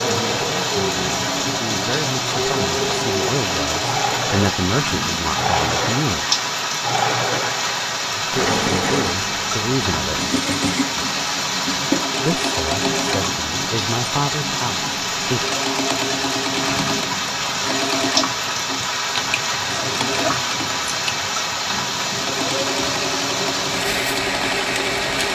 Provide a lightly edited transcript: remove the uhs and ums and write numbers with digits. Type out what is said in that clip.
It was very much surprised to see the oil wells, and that the merchant was not part of the community. This concluded the reason of it. "This, sir," said he, "is my father's house.